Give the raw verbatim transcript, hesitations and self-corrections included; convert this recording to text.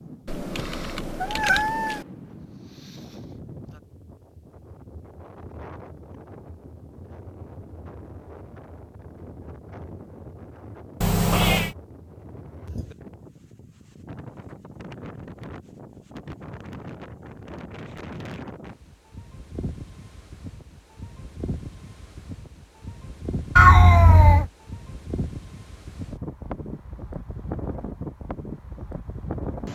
(no speech)